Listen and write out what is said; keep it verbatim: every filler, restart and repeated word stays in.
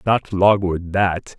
not logwood that.